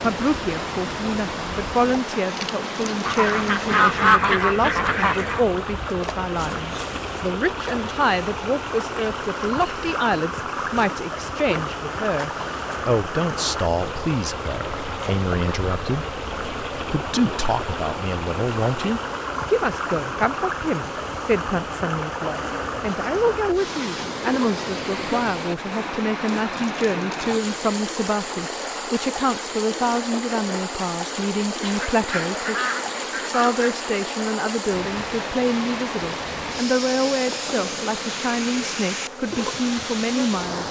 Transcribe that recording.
Mabruki, of course, knew nothing, but volunteered the helpful and cheering information that they were lost and would all be killed by lions. The rich and high that walk this earth with lofty eyelids might exchange with her. Oh, don't stall, please, Clara, Amory interrupted. But do talk about me a little, won't you? You must go and comfort him, said Pantsanitla, and I will go with you. Animals that require water have to make a nightly journey to and from the Sabaki, which accounts for the thousands of animal cars leading from the plateau to Savo Station and other buildings were plainly visible, and the railway itself, like a shining snake, could be seen for many miles